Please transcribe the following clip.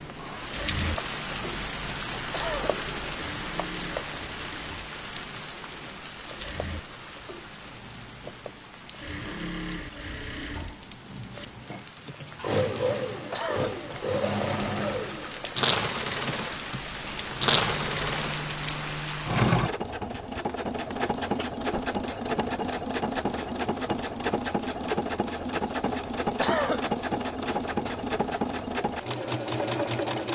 (no speech)